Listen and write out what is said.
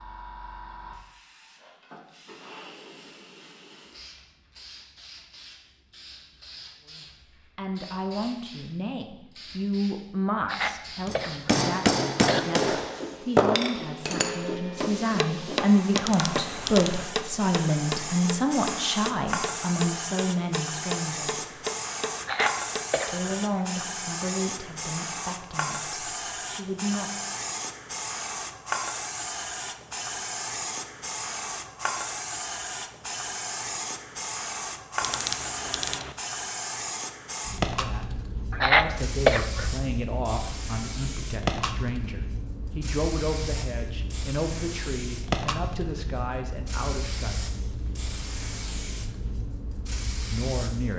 And I want to. Nay, you must help me with that together. The island had sat here, and Suzanne and the Vicomte, both silent and somewhat shy among so many strangers. All along, Marguerite had been expecting it. She would not. Or else that they were playing it off on the unprotected stranger. He drove it over the hedge, and over the tree, and up to the skies, and out of sight. Nor near